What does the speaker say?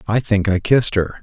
I think I kissed her.